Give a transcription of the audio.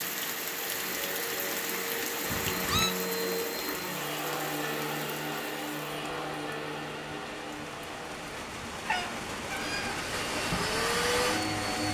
(no speech)